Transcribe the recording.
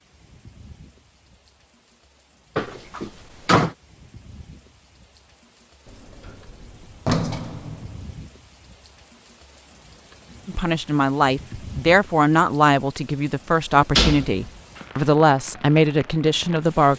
Punished in my life. Therefore, I'm not liable to give you the first opportunity. Nevertheless, I made it a condition of the bargain